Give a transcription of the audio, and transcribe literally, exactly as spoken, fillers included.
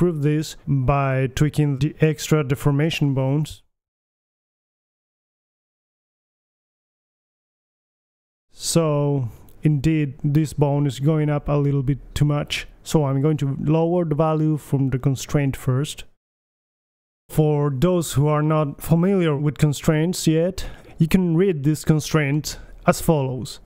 improve this by tweaking the extra deformation bones. So indeed, this bone is going up a little bit too much. So I'm going to lower the value from the constraint first. For those who are not familiar with constraints yet, you can read this constraint as follows.